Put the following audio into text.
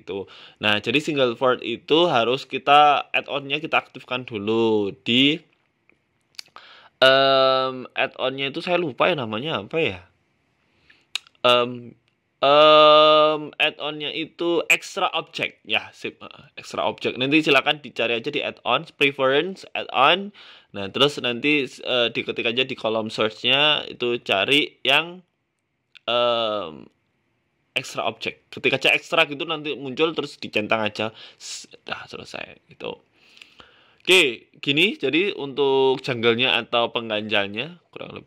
Itu. Nah, jadi single port itu harus kita add-on-nya kita aktifkan dulu di add-on-nya itu saya lupa ya namanya apa ya. Add-on-nya itu extra object ya, extra object. Nanti silakan dicari aja di add-on, preference add-on. Nah, terus nanti diketik aja di kolom search-nya itu cari yang extra object. Ketik aja extra gitu nanti muncul, terus dicentang aja. Dah selesai gitu. Oke, gini jadi untuk jungle-nya atau pengganjalnya kurang lebih